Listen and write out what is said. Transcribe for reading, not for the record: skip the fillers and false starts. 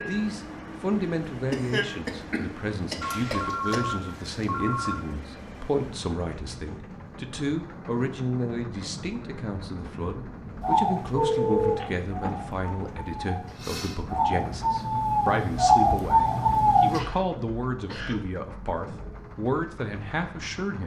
These fundamental variations in the presence of duplicate versions of the same incidents point, some writers think, to two originally distinct accounts of the flood, which have been closely woven together by the final editor of the Book of Genesis. Driving sleep away, he recalled the words of Thuvia of Parth, words that had half assured him